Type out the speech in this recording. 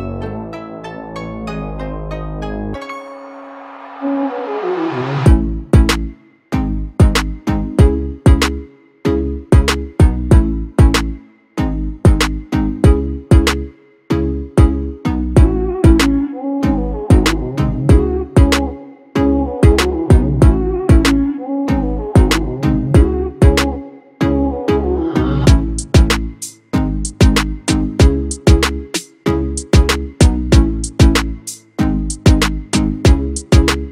(no speech)